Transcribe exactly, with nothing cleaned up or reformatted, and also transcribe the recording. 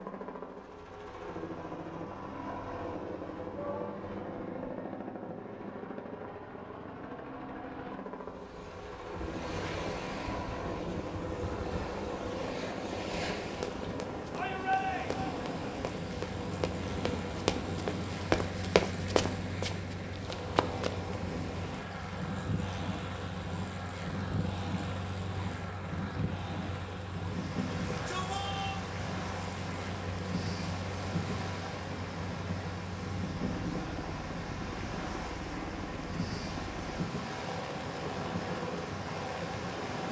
(no speech)